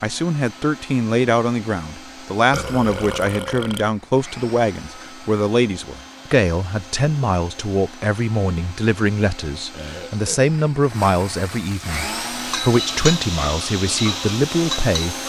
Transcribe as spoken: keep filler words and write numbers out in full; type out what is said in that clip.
I soon had thirteen laid out on the ground, the last one of which I had driven down close to the wagons, where the ladies were. Gail had ten miles to walk every morning delivering letters, and the same number of miles every evening, for which twenty miles he received the liberal pay